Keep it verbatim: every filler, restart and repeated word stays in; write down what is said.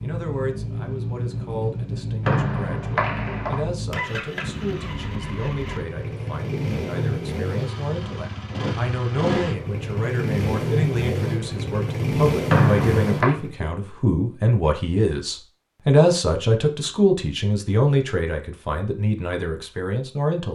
In other words, I was what is called a distinguished graduate, and as such I took school teaching as the only trade I could find that needed either experience nor intellect. I know no way in which a writer may more fittingly introduce his work to the public than by giving a brief account of who and what he is. And as such I took to school teaching as the only trade I could find that need neither experience nor intellect.